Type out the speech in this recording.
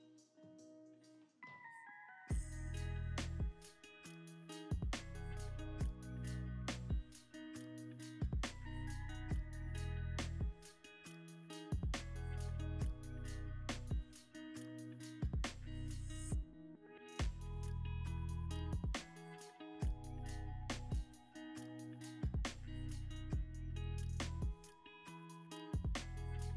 (no speech)